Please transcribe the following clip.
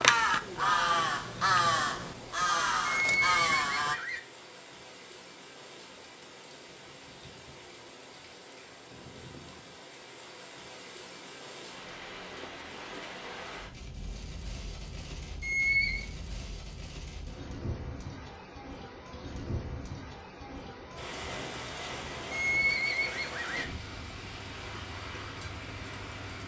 (no speech)